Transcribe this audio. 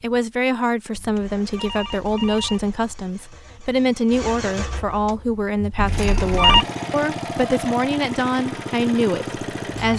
It was very hard for some of them to give up their old notions and customs, but it meant a new order for all who were in the pathway of the war. But this morning at dawn, I knew it, as